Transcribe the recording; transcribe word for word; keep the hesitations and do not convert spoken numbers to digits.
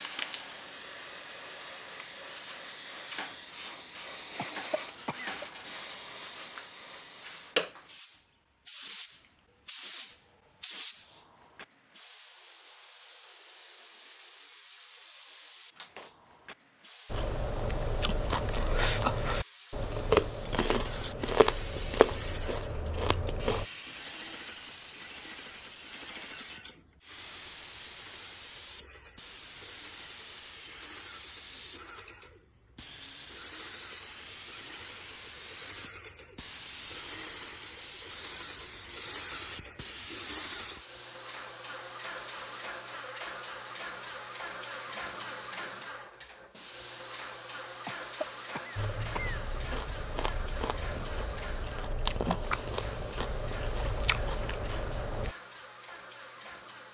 (no speech)